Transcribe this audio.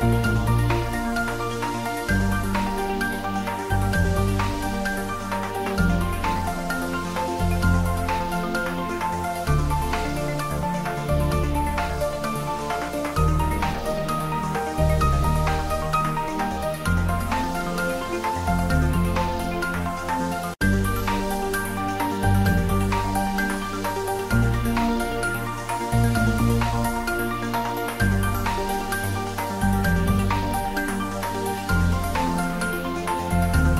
(no speech)